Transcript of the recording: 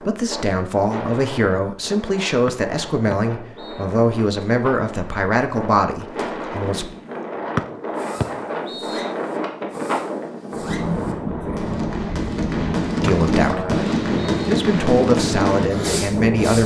But this downfall of a hero simply shows that Esquemeling, although he was a member of the piratical body, and was deal of doubt. It has been told of Saladin and many other